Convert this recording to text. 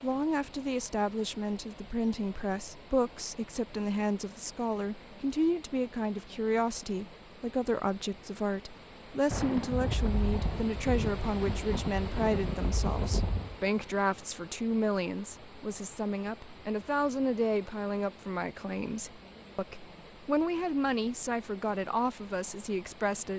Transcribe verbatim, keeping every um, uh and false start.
Long after the establishment of the printing press, books, except in the hands of the scholar, continued to be a kind of curiosity, like other objects of art, less an intellectual need than a treasure upon which rich men prided themselves. "Bank drafts for two millions," was his summing up, "and a thousand a day piling up for my claims." Look, when we had money, Cypher got it off of us, as he expressed it.